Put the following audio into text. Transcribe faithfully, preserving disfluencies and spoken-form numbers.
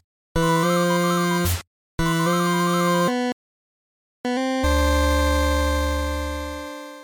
(no speech)